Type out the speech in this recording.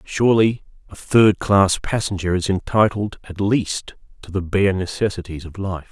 Surely a third-class passenger is entitled at least to the bare necessities of life.